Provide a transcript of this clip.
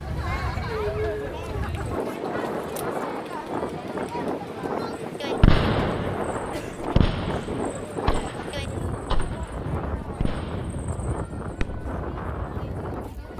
(no speech)